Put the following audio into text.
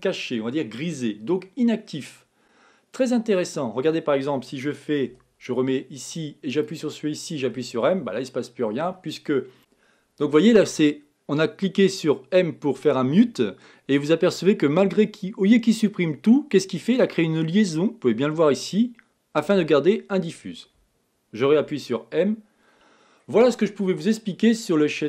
caché, on va dire grisé, donc inactif. Très intéressant. Regardez par exemple, si je remets ici et j'appuie sur celui-ci, j'appuie sur M, là il ne se passe plus rien puisque... Donc vous voyez là, on a cliqué sur M pour faire un mute et vous apercevez que malgré au lieu qu'il supprime tout, qu'est-ce qu'il fait? Il a créé une liaison, vous pouvez bien le voir ici, afin de garder un diffuse. Je réappuie sur M. Voilà ce que je pouvais vous expliquer sur le